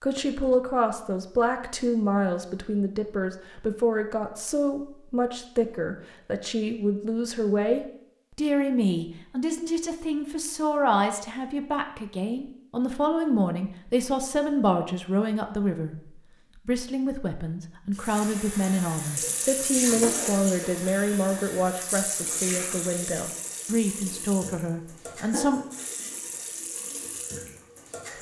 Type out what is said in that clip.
Could she pull across those black 2 miles between the dippers before it got so much thicker that she would lose her way? Dearie me, and isn't it a thing for sore eyes to have you back again? On the following morning they saw 7 barges rowing up the river, bristling with weapons and crowded with men in armour. 15 minutes longer did Mary Margaret watch restlessly at the window. Reef in store for her, and some